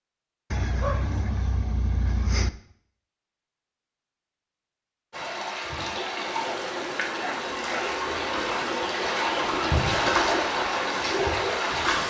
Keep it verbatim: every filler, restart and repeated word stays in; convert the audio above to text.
(no speech)